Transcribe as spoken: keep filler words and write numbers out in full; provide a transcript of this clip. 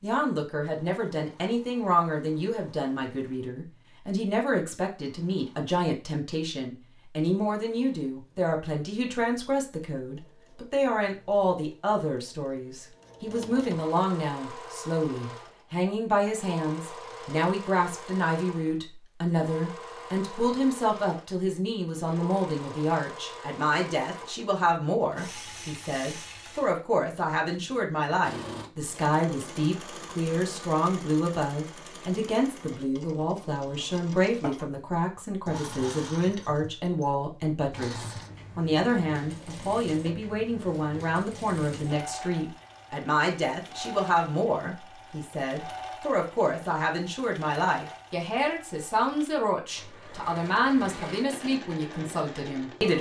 The onlooker had never done anything wronger than you have done, my good reader, and he never expected to meet a giant temptation, any more than you do. There are plenty who transgress the code, but they are in all the other stories. He was moving along now, slowly, hanging by his hands. Now he grasped an ivy root, another, and pulled himself up till his knee was on the molding of the arch. "At my death she will have more," he said, "for of course I have insured my life." The sky was deep, clear, strong blue above, and against the blue the wallflowers shone bravely from the cracks and crevices of ruined arch and wall and buttress. On the other hand, Apollyon may be waiting for one round the corner of the next street. "At my death she will have more," he said, "for of course I have insured my life." "You heard the sounds of Roach. The other man must have been asleep when you consulted him."